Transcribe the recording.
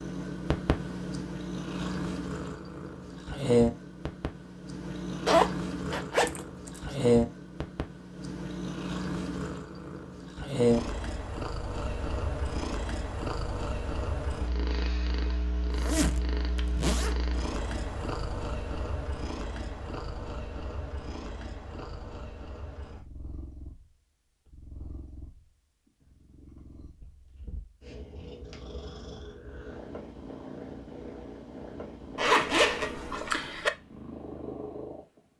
(no speech)